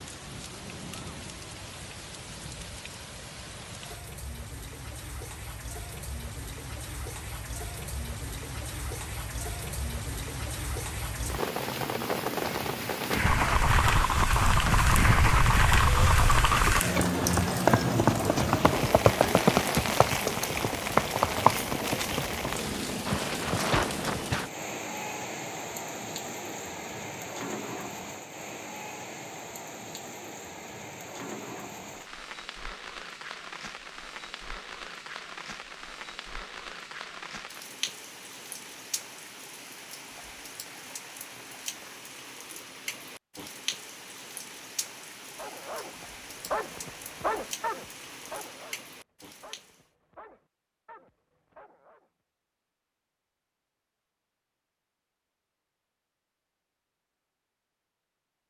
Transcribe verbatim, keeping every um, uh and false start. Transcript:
(no speech)